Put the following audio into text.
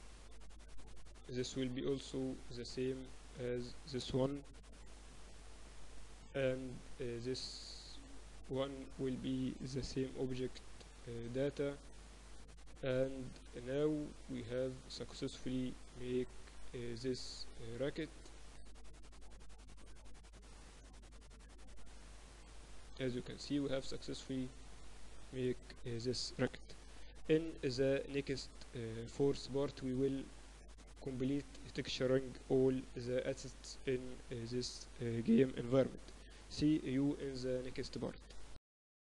this will be also the same as this one, and this one will be the same object data. And now we have successfully make this racket. As you can see, we have successfully make this racket. In the next fourth part, we will complete texturing all the assets in this game environment. See you in the next part.